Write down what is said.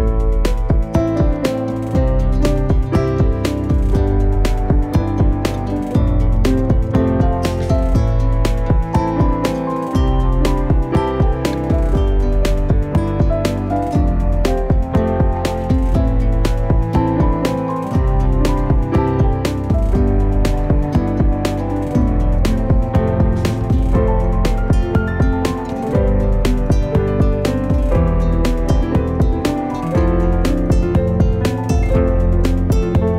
(no speech)